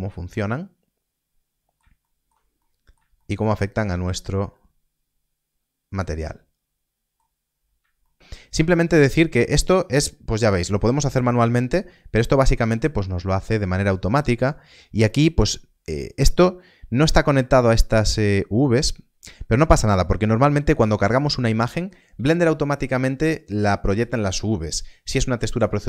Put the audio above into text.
cómo funcionan y cómo afectan a nuestro material. Simplemente decir que esto es, pues ya veis, lo podemos hacer manualmente, pero esto básicamente pues nos lo hace de manera automática. Y aquí pues esto no está conectado a estas UVs, pero no pasa nada, porque normalmente cuando cargamos una imagen, Blender automáticamente la proyecta en las UVs. Si es una textura